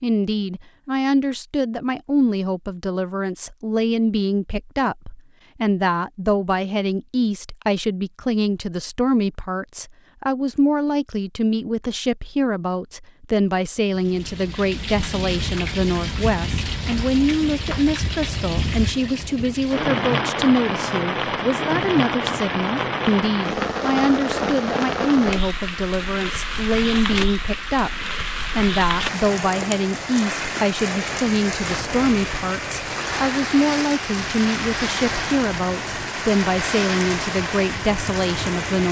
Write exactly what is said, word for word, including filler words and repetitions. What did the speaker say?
Indeed, I understood that my only hope of deliverance lay in being picked up; and that, though by heading east I should be clinging to the stormy parts, I was more likely to meet with a ship hereabouts than by sailing into the great desolation of the north west. "And when you looked at Miss Cristel, and she was too busy with her brooch to notice you, was that another signal?" "Indeed, I understood that my only hope of deliverance lay in being picked up; and that, though by heading east I should be clinging to the stormy parts, I was more likely to meet with a ship hereabouts than by sailing into the great desolation of the north west."